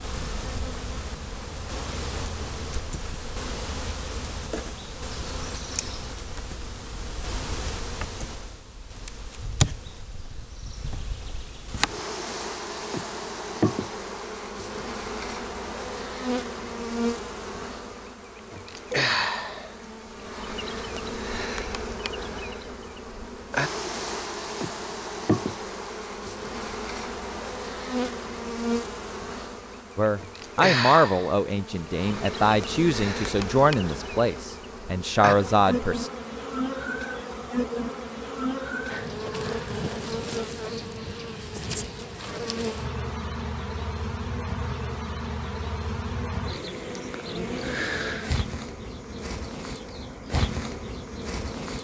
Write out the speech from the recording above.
I marvel, O ancient dame, at thy choosing to sojourn in this place. And Shahrazad pursued.